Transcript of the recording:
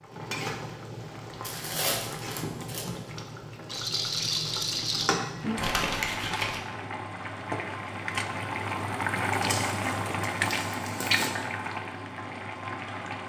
(no speech)